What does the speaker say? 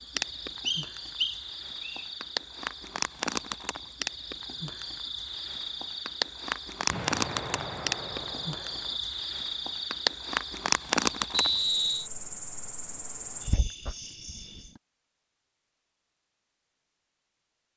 (no speech)